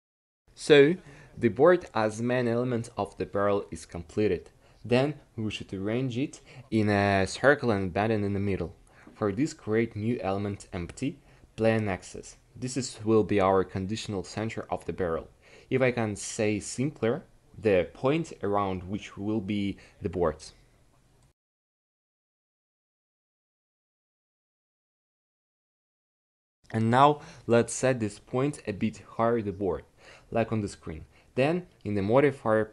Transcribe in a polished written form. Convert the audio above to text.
So, the board as main element of the barrel is completed. Then we should arrange it in a circle and button in the middle. For this, create new element empty, plane axis. This will be our conditional center of the barrel. If I can say simpler, the point around which will be the boards. And now let's set this point a bit higher the board, like on the screen. Then in the modifier